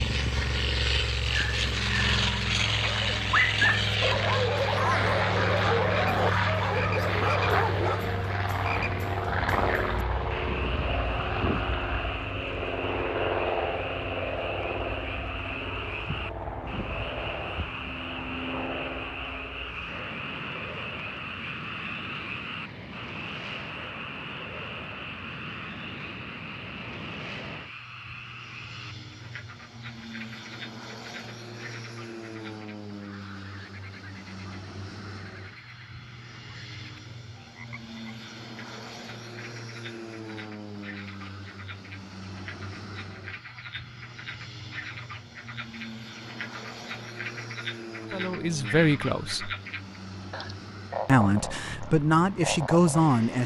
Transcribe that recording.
Is very close. Talent, but not if she goes on as